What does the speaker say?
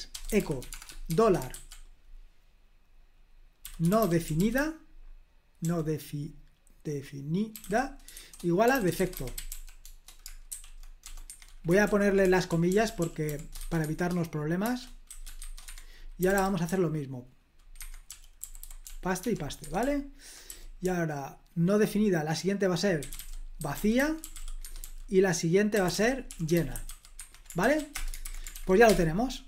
echo dólar no definida igual a defecto. Voy a ponerle las comillas porque para evitarnos problemas. Y ahora vamos a hacer lo mismo. Paste y paste, ¿vale? Y ahora no definida, la siguiente va a ser vacía y la siguiente va a ser llena, ¿vale? Pues ya lo tenemos.